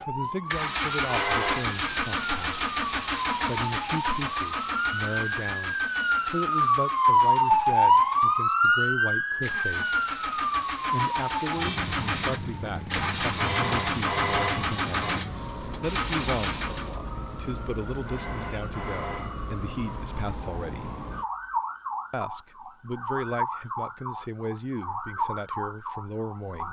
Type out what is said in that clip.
For the zigzag pivot off the frame not cast, but in a few pieces, narrowed down, till it was but the whiter thread against the grey-white cliff face, and afterward came sharply back to pressing every piece against the wall. "Let us move on," said Block. "'Tis but a little distance now to go, and the heat is past already." "Ask, but very like have not come the same way as you, being sent out here from Lower Moyne.